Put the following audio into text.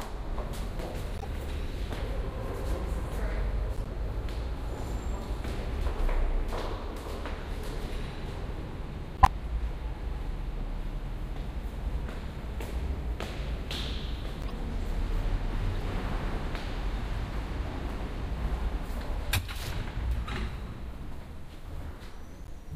(no speech)